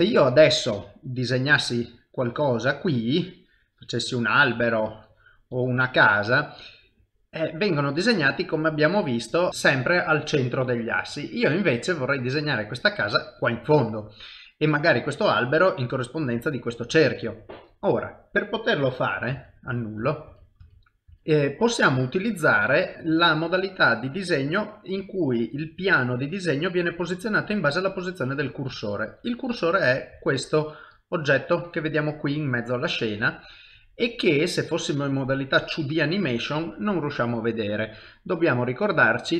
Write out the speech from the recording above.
Se io adesso disegnassi qualcosa qui, facessi un albero o una casa, vengono disegnati, come abbiamo visto, sempre al centro degli assi. Io invece vorrei disegnare questa casa qua in fondo e magari questo albero in corrispondenza di questo cerchio. Ora, per poterlo fare, annullo, possiamo utilizzare la modalità di disegno in cui il piano di disegno viene posizionato in base alla posizione del cursore. Il cursore è questo oggetto che vediamo qui in mezzo alla scena e che, se fossimo in modalità 2D animation, non riusciamo a vedere. Dobbiamo ricordarci